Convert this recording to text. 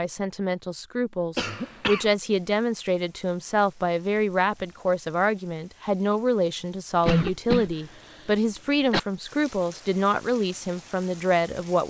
by sentimental scruples, which, as he had demonstrated to himself by a very rapid course of argument, had no relation to solid utility. But his freedom from scruples did not release him from the dread of what